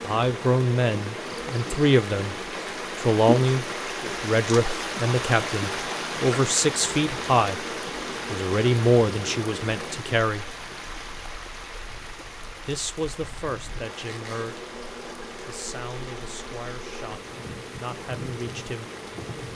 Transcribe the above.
5 grown men, and 3 of them, Trelawney, Redruth, and the captain, over 6 feet high, was already more than she was meant to carry. This was the first that Jim heard, the sound of the squire's shot not having reached him.